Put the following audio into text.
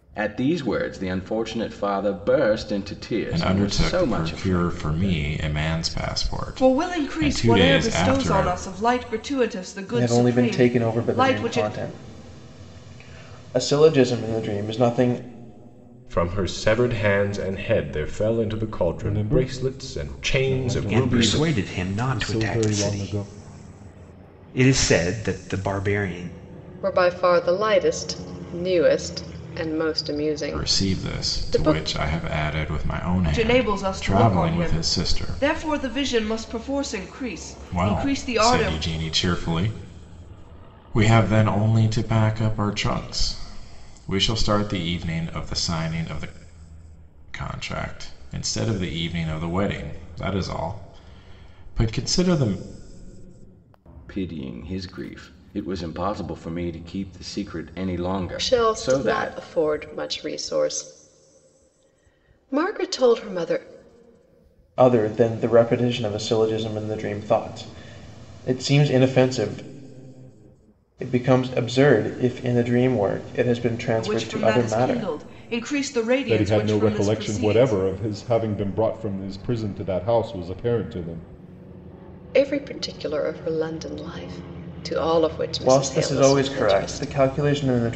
At these words the unfortunate father burst into tears, and undertook to procure for me a man's passport. For will increase whatever bestows on us of light gratuitous the good supreme. They have only been taken over by the dream content. A syllogism in the dream is nothing. From her severed hands and head there fell into the cauldron bracelets and chains of rubies. And persuaded him not to attack the city. It is said that the barbarian were by far the lightest, newest, and most amusing. Receive this, to which I have added with my own hand, which enables us to traveling with his sister. Therefore the vision must perforce increase. Well, increase the art said Eugenie cheerfully. We have then only to pack up our trunks. We shall start the evening of the signing of the contract, instead of the evening of the wedding. That is all. But consider them. Pitying his grief, it was impossible for me to keep the secret any longer. Shelves did not afford much resource. Margaret told her mother, other than the repetition of a syllogism in the dream thoughts. It seems inoffensive. It becomes absurd if in the dream work it has been transferred to other matter. Increase the radiance that he had no recollection whatever of his having been brought from his prison to that house was apparent to them. Every particular of her London life, to all of which Mrs. Whilst this is always correct, the calculation in the